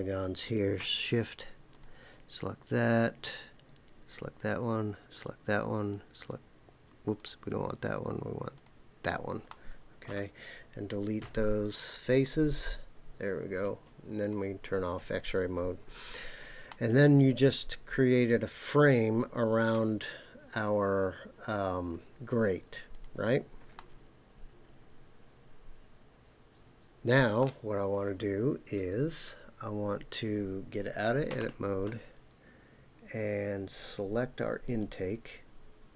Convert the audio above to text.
polygons here. Shift, select that one, select that one, select, whoops, we don't want that one, we want that one. Okay, and delete those faces. There we go. And then we turn off X-ray mode. And then you just created a frame around our grate, right? Now what I want to do is I want to get out of edit mode and select our intake